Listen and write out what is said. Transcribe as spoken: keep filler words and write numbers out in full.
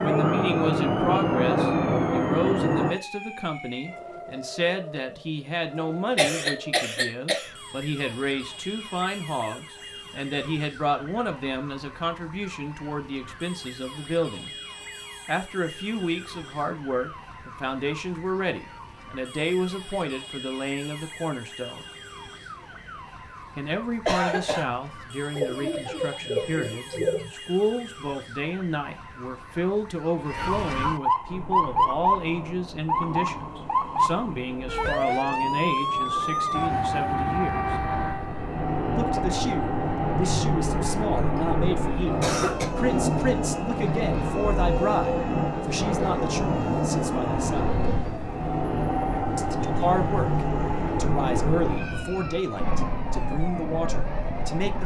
When the meeting was in progress, he rose in the midst of the company and said that he had no money which he could give, but he had raised two fine hogs, and that he had brought one of them as a contribution toward the expenses of the building. After a few weeks of hard work, the foundations were ready, and a day was appointed for the laying of the cornerstone. In every part of the South, during the Reconstruction period, schools, both day and night, were filled to overflowing with people of all ages and conditions, some being as far along in age as sixty and seventy years. Look to the shoe. This shoe is too small and not made for you. Prince, Prince, look again for thy bride, for she is not the true one that sits by thy side. To do hard work, to rise early before daylight, to bring the water, to make the